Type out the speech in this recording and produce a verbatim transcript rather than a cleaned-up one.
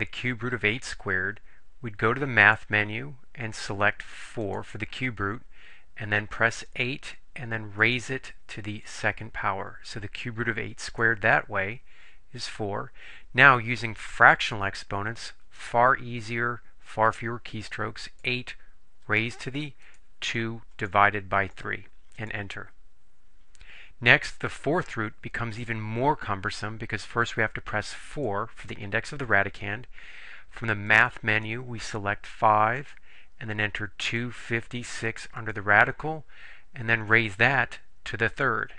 the cube root of eight squared, we'd go to the math menu and select four for the cube root, and then press eight and then raise it to the second power. So the cube root of eight squared that way is four. Now using fractional exponents, far easier, far fewer keystrokes, eight raised to the two divided by three, and enter. Next, the fourth root becomes even more cumbersome because first we have to press four for the index of the radicand. From the math menu we select five and then enter two hundred fifty-six under the radical and then raise that to the third.